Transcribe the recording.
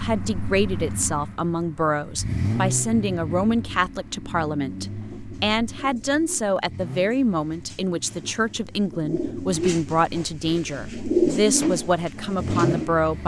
had degraded itself among boroughs by sending a Roman Catholic to Parliament, and had done so at the very moment in which the Church of England was being brought into danger. This was what had come upon the borough